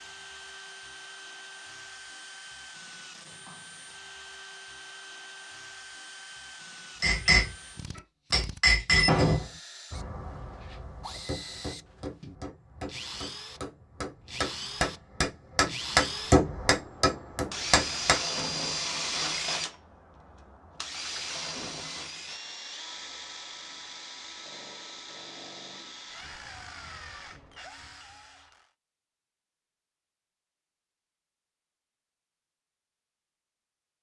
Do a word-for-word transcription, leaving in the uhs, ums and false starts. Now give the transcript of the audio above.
(no speech)